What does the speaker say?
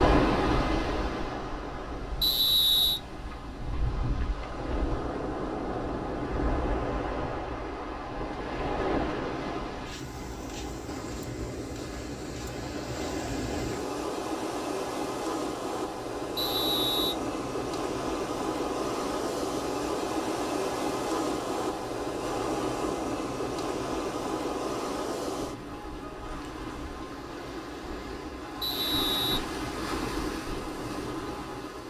(no speech)